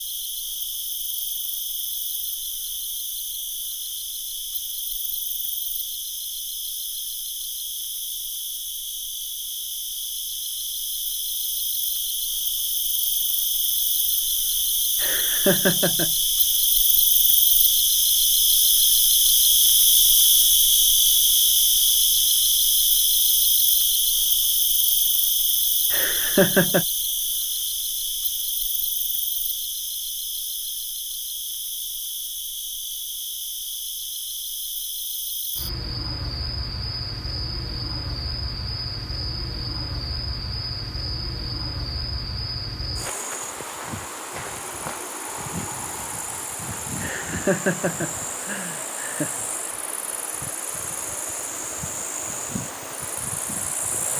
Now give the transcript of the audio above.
(no speech)